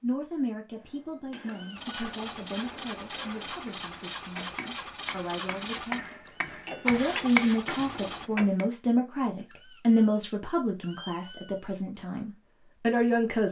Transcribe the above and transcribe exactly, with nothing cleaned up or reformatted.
North America peopled by men who possess a democratic and republican Christianity, arrival of the class. For what reason the Catholics form the most democratic and the most republican class at the present time? And our young cousin